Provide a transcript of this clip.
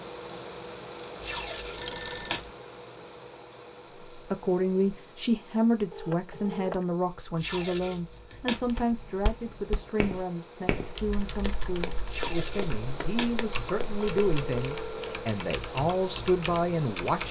Accordingly, she hammered its waxen head on the rocks when she was alone, and sometimes dragged it with a string around its neck to and from school. Well, Finley, he was certainly doing things, and they all stood by and watched